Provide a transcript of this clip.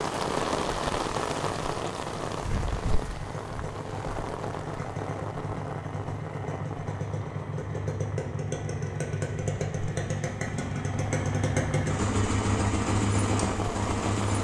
(no speech)